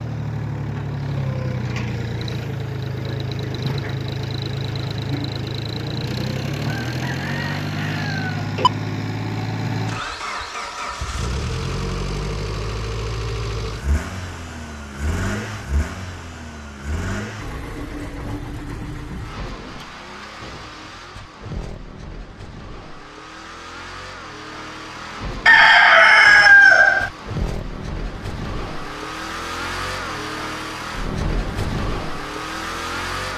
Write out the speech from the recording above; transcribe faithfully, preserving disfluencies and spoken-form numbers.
(no speech)